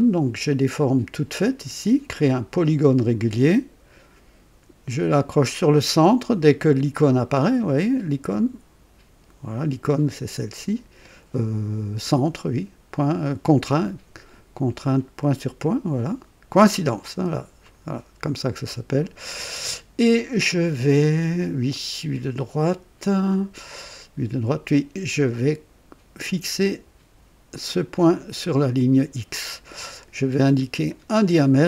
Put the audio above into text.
Donc j'ai des formes toutes faites ici, créer un polygone régulier. Je l'accroche sur le centre dès que l'icône apparaît, vous voyez, l'icône. Voilà, l'icône c'est celle-ci. Centre, oui. Point, contrainte, point sur point, voilà. Coïncidence, voilà. Voilà, comme ça que ça s'appelle. Et je vais, oui, vue de droite, oui, je vais fixer ce point sur la ligne X. Je vais indiquer un diamètre.